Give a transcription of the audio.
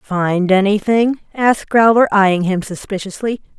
"Find anything?" asked Growler, eyeing him suspiciously.